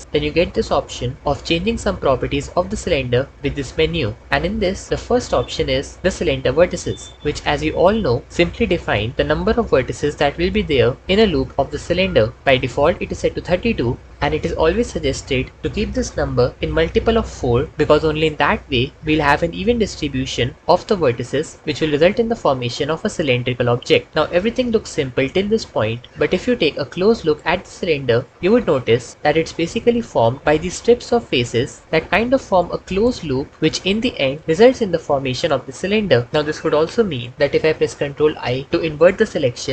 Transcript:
then you get this option of changing some properties of the cylinder with this menu. And in this, the first option is the cylinder vertices, which as you all know simply define the number of vertices that will be there in a loop of the cylinder. By default it is set to 32, and it is always suggested to keep this number in multiple of 4 because only in that way we'll have an even distribution of the vertices, which will result in the formation of a cylindrical object. Now everything looks simple till this point, but if you take a close look at the cylinder, you would notice that it's basically formed by these strips of faces that kind of form a closed loop, which in the end results in the formation of the cylinder. Now this would also mean that if I press Ctrl I to invert the selection,